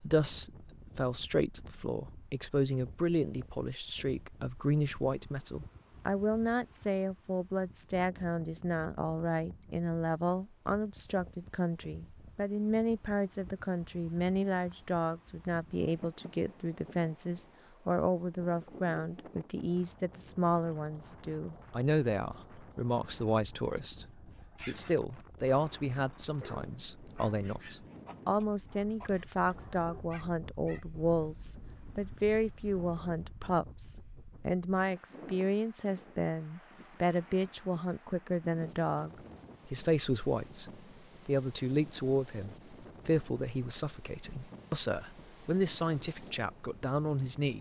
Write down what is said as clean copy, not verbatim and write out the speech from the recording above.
The dust fell straight to the floor, exposing a brilliantly polished streak of greenish-white metal. I will not say a full-blood staghound is not all right in a level, unobstructed country, but in many parts of the country many large dogs would not be able to get through the fences or over the rough ground with the ease that the smaller ones do. I know they are, remarks the wise tourist, but still, they are to be had sometimes, are they not? Almost any good fox dog will hunt old wolves, but very few will hunt pups. And my experience has been that a bitch will hunt quicker than a dog. His face was white. The other two leaped toward him, fearful that he was suffocating. "Oh, sir, when this scientific chap got down on his knees